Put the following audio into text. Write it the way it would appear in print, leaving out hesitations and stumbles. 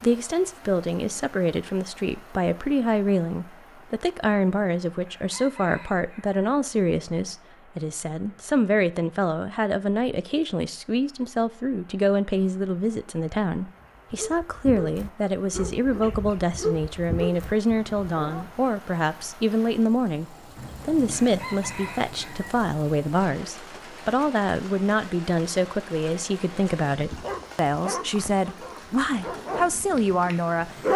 The extensive building is separated from the street by a pretty high railing, the thick iron bars of which are so far apart that in all seriousness, it is said, some very thin fellow had of a night occasionally squeezed himself through to go and pay his little visits in the town. He saw clearly that it was his irrevocable destiny to remain a prisoner till dawn, or, perhaps, even late in the morning. Then the smith must be fetched to file away the bars. But all that would not be done so quickly as he could think about it. "Bells," she said. "Why, how silly you are, Nora.